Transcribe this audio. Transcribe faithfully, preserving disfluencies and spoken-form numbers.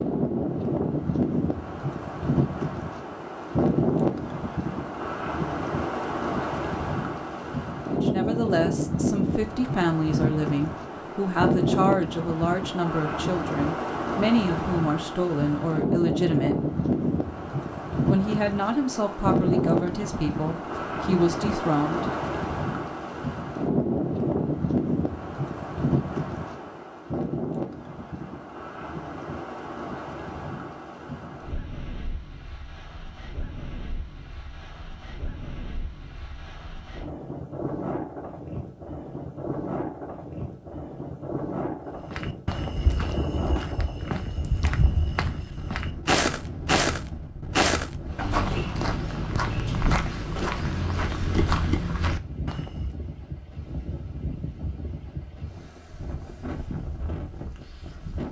Nevertheless, some fifty families are living who have the charge of a large number of children, many of whom are stolen or illegitimate. When he had not himself properly governed his people, he was dethroned.